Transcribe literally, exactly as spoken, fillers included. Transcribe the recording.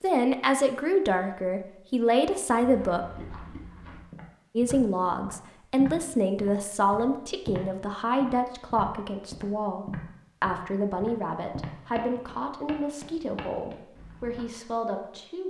Then, as it grew darker, he laid aside the book, blazing logs, and listening to the solemn ticking of the high Dutch clock against the wall, after the bunny rabbit had been caught in a mosquito hole, where he swelled up too